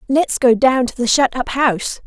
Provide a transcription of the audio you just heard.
Let's go down to the shut-up house.